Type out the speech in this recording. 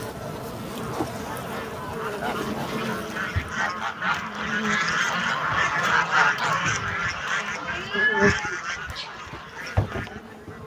(no speech)